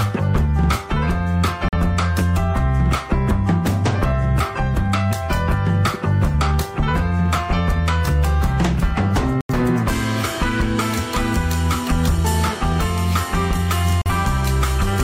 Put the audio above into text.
(no speech)